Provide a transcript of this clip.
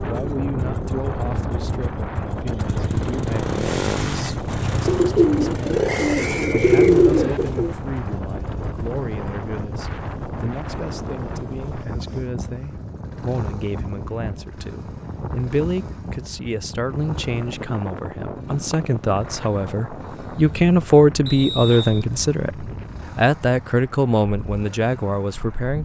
Why will you not throw off the strip of feelings and do magnificence justice to these men? And having thus opened and freed your mind, glory in their goodness. The next best thing to being as good as they?" Mona gave him a glance or two, and Billy could see a startling change come over him. On second thoughts, however, you can't afford to be other than considerate. At that critical moment when the Jaguar was preparing